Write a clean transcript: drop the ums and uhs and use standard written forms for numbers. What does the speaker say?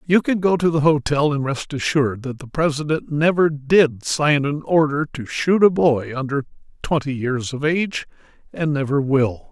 You can go to the hotel and rest assured that the president never did sign an order to shoot a boy under 20 years of age, and never will.